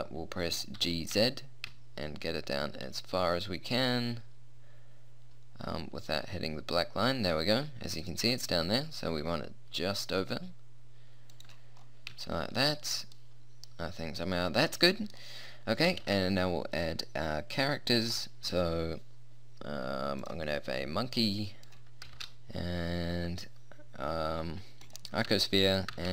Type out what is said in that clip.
we'll press GZ and get it down as far as we can without hitting the black line. There we go. As you can see, it's down there, so we want it just over. So like that. I think somehow that's good. Okay, and now we'll add our characters. So I'm going to have a monkey and Icosphere and